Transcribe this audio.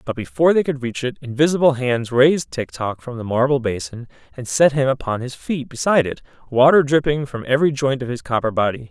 But before they could reach it, invisible hands raised Tik-Tok from the marble basin and set him upon his feet beside it, water dripping from every joint of his copper body.